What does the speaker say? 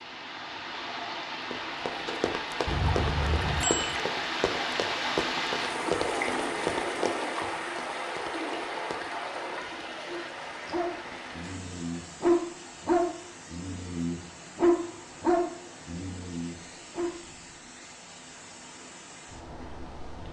(no speech)